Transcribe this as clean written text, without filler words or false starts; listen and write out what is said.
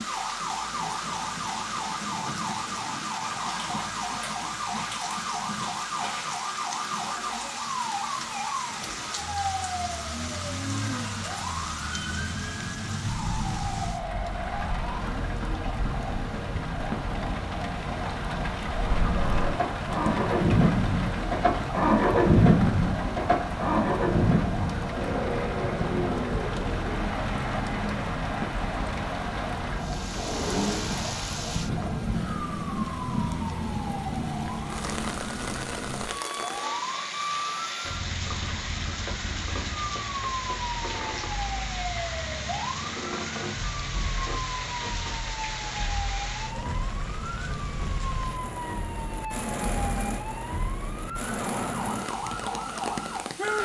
(no speech)